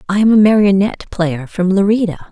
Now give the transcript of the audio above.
I am a marionette player from Lerida.